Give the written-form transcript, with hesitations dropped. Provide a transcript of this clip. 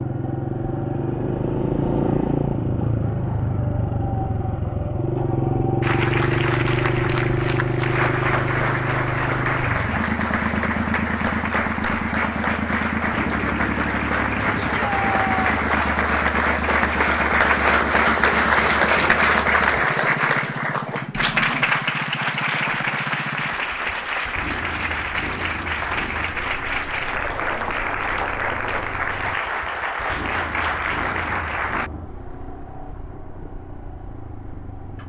(no speech)